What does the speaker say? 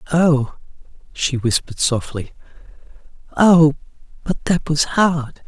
"Oh," she whispered softly. "Oh, but that was hard."